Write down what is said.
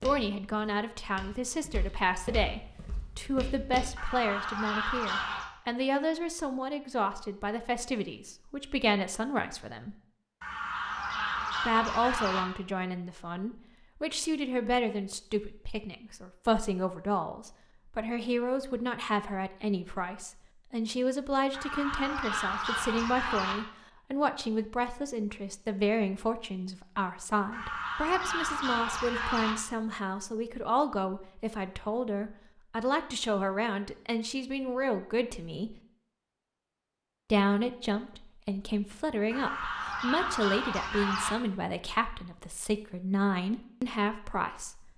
Thorny had gone out of town with his sister to pass the day. 2 of the best players did not appear, and the others were somewhat exhausted by the festivities, which began at sunrise for them. Bab also longed to join in the fun, which suited her better than stupid picnics or fussing over dolls, but her heroes would not have her at any price, and she was obliged to content herself with sitting by Thorny and watching with breathless interest the varying fortunes of our side. Perhaps Mrs. Moss would have planned somehow so we could all go if I'd told her. I'd like to show her around, and she's been real good to me. Down it jumped and came fluttering up, much elated at being summoned by the captain of the Sacred 9, half price.